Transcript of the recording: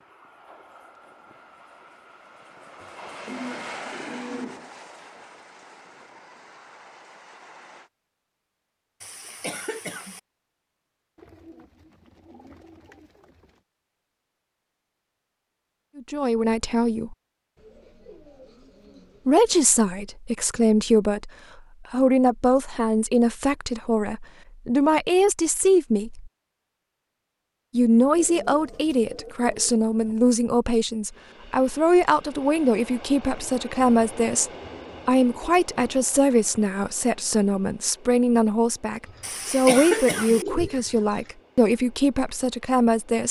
Joy when I tell you. Regicide! Exclaimed Hubert, holding up both hands in affected horror. Do my ears deceive me? You noisy old idiot, cried Sir Norman, losing all patience. I will throw you out of the window if you keep up such a clamour as this. I am quite at your service now, said Sir Norman, springing on horseback, so I'll wait with you quick as you like, if you keep up such a clamour as this.